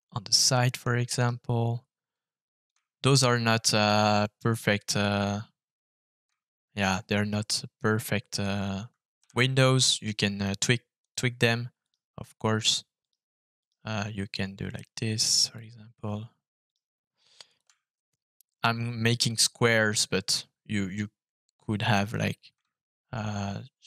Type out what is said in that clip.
on the side, for example. Those are not perfect. Yeah, they're not perfect windows. You can tweak them, of course. You can do like this, for example. I'm making squares, but you could have like